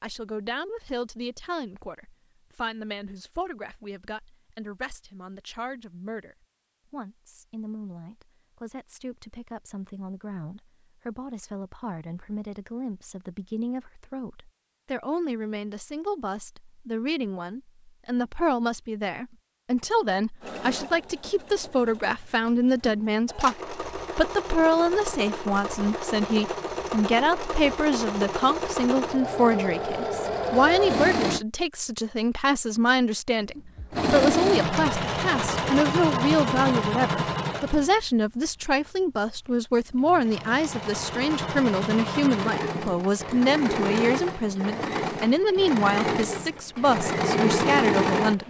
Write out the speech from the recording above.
I shall go down the hill to the Italian quarter, find the man whose photograph we have got, and arrest him on the charge of murder." Once, in the moonlight, Cosette stooped to pick up something on the ground. Her bodice fell apart and permitted a glimpse of the beginning of her throat. There only remained a single bust, the reading one, and the pearl must be there. Until then, I should like to keep this photograph found in the dead man's pocket. "Put the pearl in the safe, Watson," said he, "and get out the papers of the Conk-Singleton forgery case. Why any burglar should take such a thing passes my understanding, for it was only a plaster cast, and of no real value whatever. The possession of this trifling bust was worth more in the eyes of this strange criminal than a human life." Poe was condemned to a year's imprisonment, and in the meanwhile his 6 busts were scattered over London.